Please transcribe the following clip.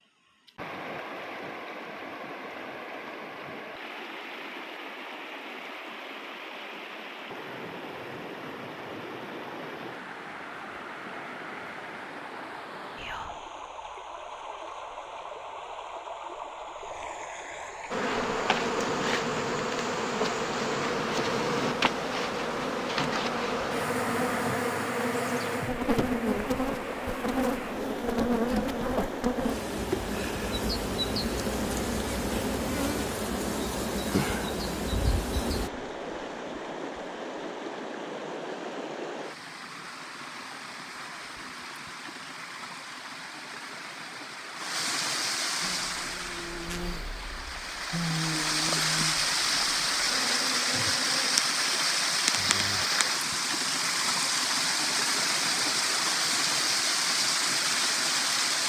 (no speech)